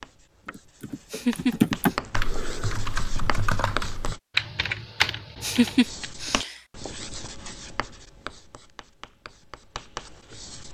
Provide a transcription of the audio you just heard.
(no speech)